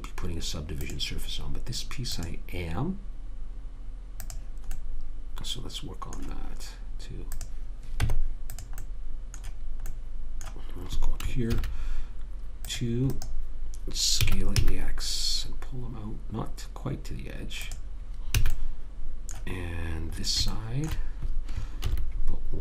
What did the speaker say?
be putting a subdivision surface on, but this piece I am. So let's work on that too. Let's go up here to scaling the X and pull them out, not quite to the edge. And this side,